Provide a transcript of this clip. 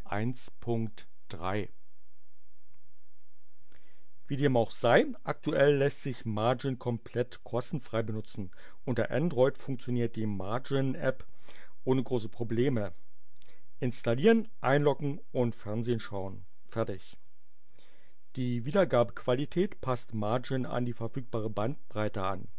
1.3. Wie dem auch sei, aktuell lässt sich Margin komplett kostenfrei benutzen. Unter Android funktioniert die Margin-App ohne große Probleme. Installieren, einloggen und Fernsehen schauen. Fertig. Die Wiedergabequalität passt Margin an die verfügbare Bandbreite an.